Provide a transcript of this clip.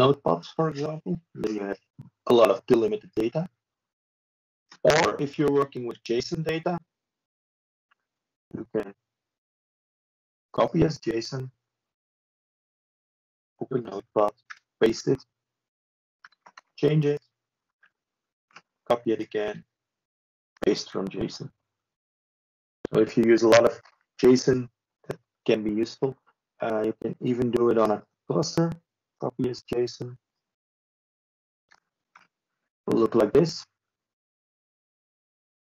notepads, for example, then you have a lot of delimited data. Or if you're working with JSON data, you can copy as JSON, open Notepad, paste it, change it, copy it again, paste from JSON. So if you use a lot of JSON, that can be useful. You can even do it on a cluster, copy as JSON. It will look like this.